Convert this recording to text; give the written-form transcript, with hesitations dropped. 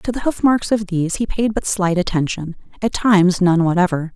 To the hoof marks of these he paid but slight attention, at times none whatever.